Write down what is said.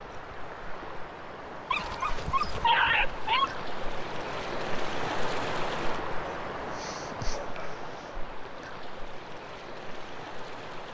(no speech)